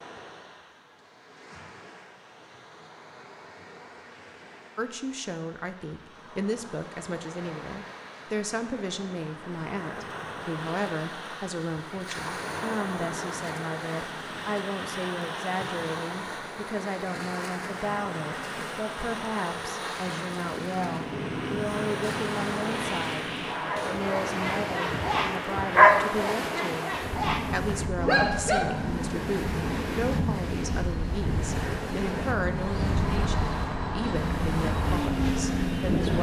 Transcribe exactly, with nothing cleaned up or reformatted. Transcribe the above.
Virtue shown, I think, in this book as much as anywhere. There is some provision made for my aunt, who, however, has her own fortune. Come, Bessie, said Margaret, I won't say you're exaggerating, because I don't know enough about it, but perhaps, as you're not well, you're only looking on one side, and there is another and a bridle to be looked to. At least we're allowed to see in Mister Booth no qualities other than these, and incur no imagination, even in the qualities that his